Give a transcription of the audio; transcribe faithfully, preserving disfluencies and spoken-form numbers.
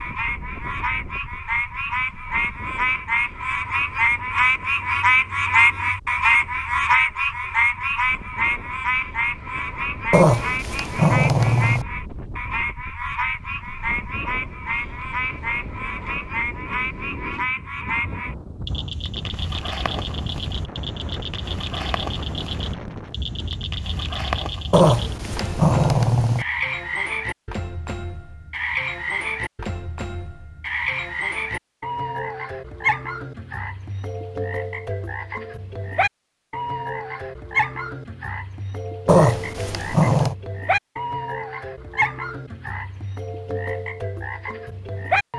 (no speech)